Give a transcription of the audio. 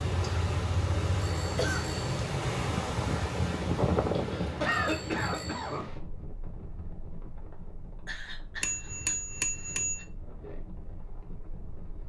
(no speech)